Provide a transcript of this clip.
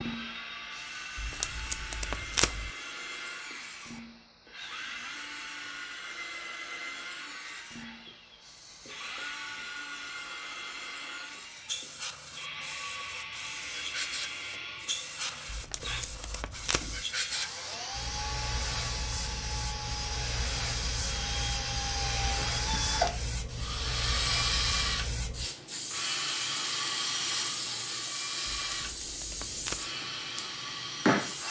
(no speech)